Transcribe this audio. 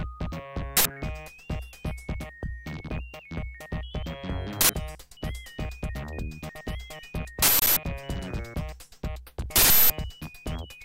(no speech)